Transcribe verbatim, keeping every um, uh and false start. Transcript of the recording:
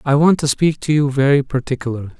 I want to speak to you very particularly.